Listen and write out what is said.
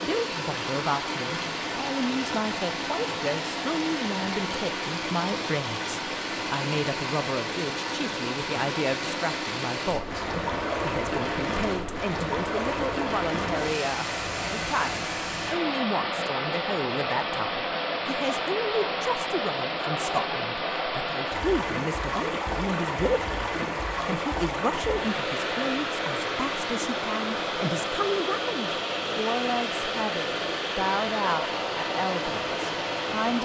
Don't bother about me. I amused myself quite well strolling around in Ketton with my friends. I made up a rubber of bridge chiefly with the idea of distracting my thoughts. He has been compelled to enter into a little involuntary retirement. Only once during the whole of that time. He has only just arrived from Scotland, but they told him Mr. Bundercombe was very happy, and he is rushing into his clothes as fast as he can, and is coming round. 4 legs heavy, bowed out at elbows, kind